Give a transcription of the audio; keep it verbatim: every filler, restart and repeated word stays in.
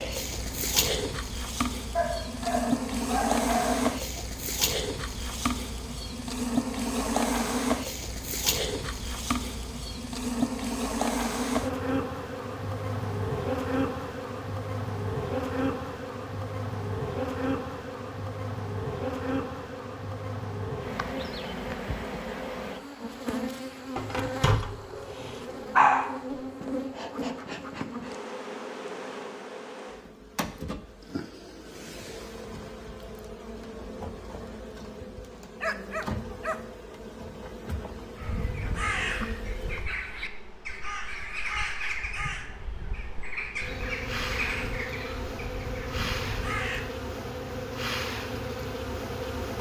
(no speech)